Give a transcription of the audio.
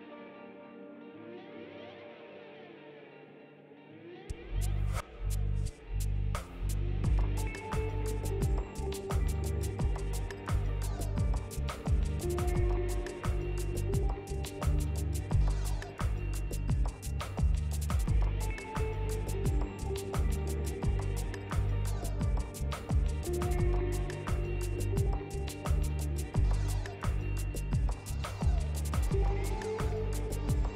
(no speech)